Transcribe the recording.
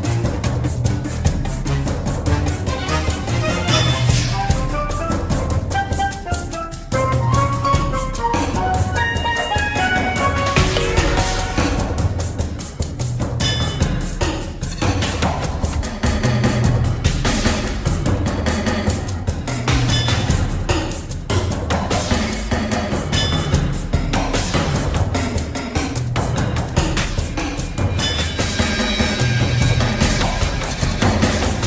(no speech)